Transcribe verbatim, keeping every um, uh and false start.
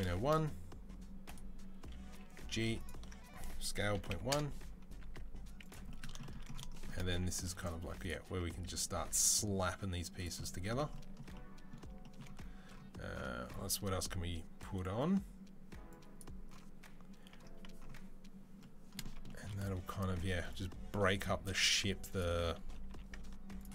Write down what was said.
zero point one, G, scale zero point one, and then this is kind of like, yeah, where we can just start slapping these pieces together. Uh, let's, what else can we put on? And that'll kind of, yeah, just break up the ship, the